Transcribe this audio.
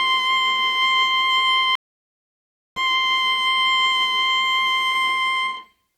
(no speech)